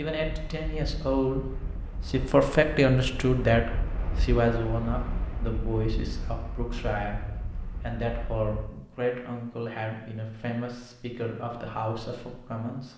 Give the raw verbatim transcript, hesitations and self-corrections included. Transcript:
Even at ten years old, she perfectly understood that she was one of the voices of Brookshire, and that her great-uncle had been a famous Speaker of the House of Commons.